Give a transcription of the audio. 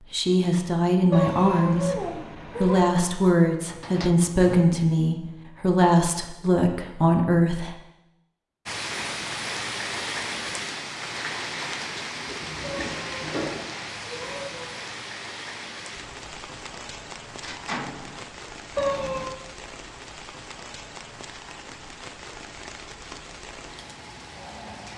She has died in my arms. Her last words have been spoken to me, her last look on earth.